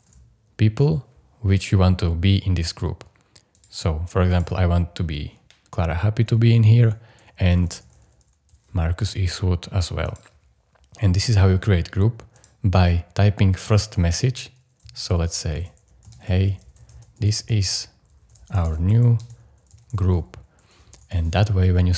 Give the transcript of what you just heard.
people which you want to be in this group. So, for example, I want to be Clara Happy to be in here and Marcus Eastwood as well. And this is how you create group, by typing first message. So let's say, hey, this is our new group. And that way, when you